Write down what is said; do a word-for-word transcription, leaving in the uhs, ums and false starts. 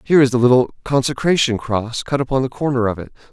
Here is the little consecration cross cut upon the corner of it.